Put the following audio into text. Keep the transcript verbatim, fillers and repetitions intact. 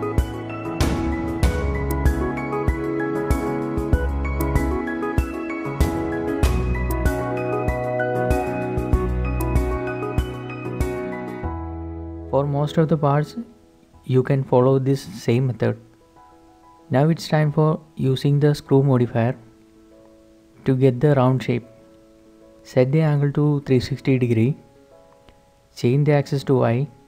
For most of the parts, you can follow this same method. Now it's time for using the screw modifier to get the round shape. Set the angle to three hundred sixty degree. Change the axis to Y